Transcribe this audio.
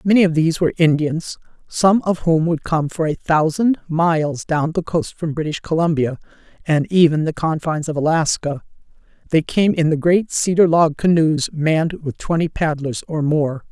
Many of these were Indians, some of whom would come for 1,000 miles down the coast from British Columbia and even the confines of Alaska. They came in the great cedar log canoes manned with 20 paddlers or more.